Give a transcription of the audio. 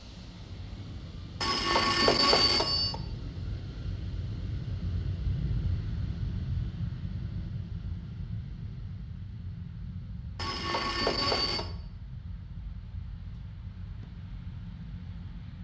(no speech)